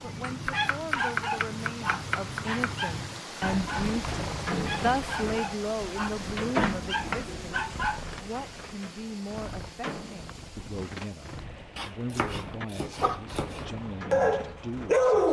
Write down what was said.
But when performed over the remains of innocence and beauty, thus laid low in the bloom of existence, what can be more affecting? Well, together, when we are by ourselves, generally manage to do